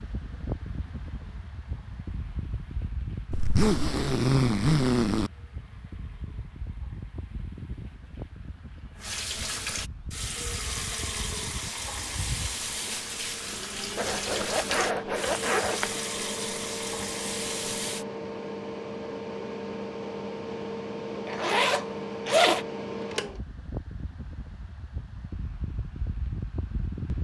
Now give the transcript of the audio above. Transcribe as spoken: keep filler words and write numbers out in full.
(no speech)